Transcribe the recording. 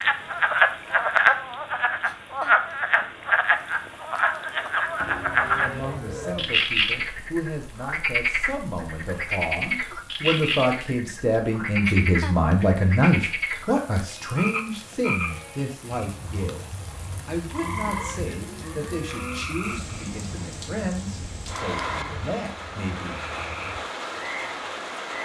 Among the cynical people who has not had some moment of awe when the thought came stabbing into his mind like a knife. What a strange thing this life is. I would not say that they should choose to be intimate friends, so that may be